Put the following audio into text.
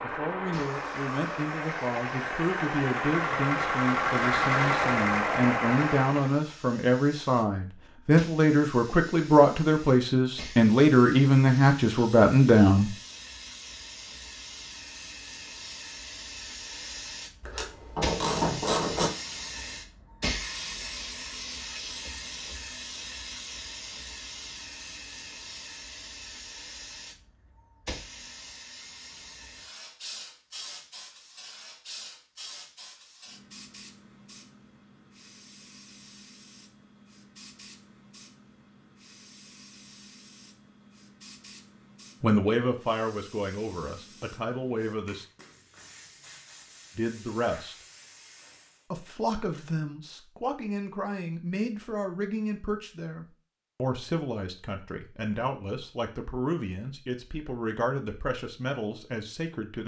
Before we knew it, we went into the fog, which proved to be a big, dense bank of the same sand, and it rained down on us from every side. Ventilators were quickly brought to their places, and later even the hatches were battened down. When the wave of fire was going over us, a tidal wave of this did the rest. A flock of them, squawking and crying, made for our rigging and perched there. More civilized country, and doubtless, like the Peruvians, its people regarded the precious metals as sacred to